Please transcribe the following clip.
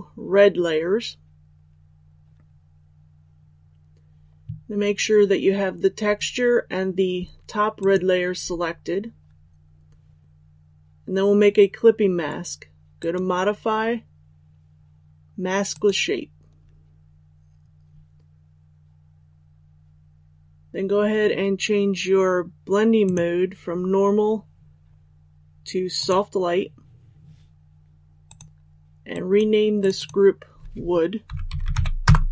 red layers. Then make sure that you have the texture and the top red layer selected. And then we'll make a clipping mask. Go to Modify, Maskless Shape. Then go ahead and change your blending mode from normal to soft light. And rename this group Wood.